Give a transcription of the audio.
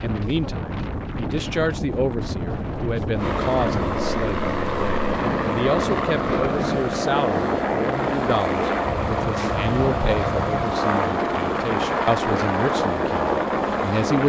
In the meantime, he discharged the overseer who had been the cause of his slave being delayed, and he also kept the overseer's salary of $400, which was the annual pay for overseeing the plantation. The house was in Richland County, and as he was